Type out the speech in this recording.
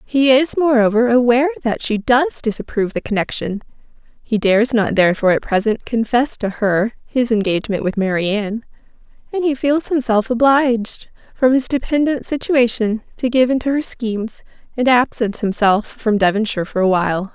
He is, moreover, aware that she does disapprove the connection. He dares not, therefore, at present confess to her his engagement with Marianne, and he feels himself obliged, from his dependent situation, to give into her schemes, and absent himself from Devonshire for a while.